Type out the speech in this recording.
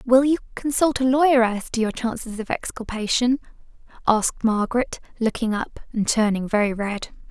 "Will you consult a lawyer as to your chances of exculpation?" asked Margaret, looking up and turning very red.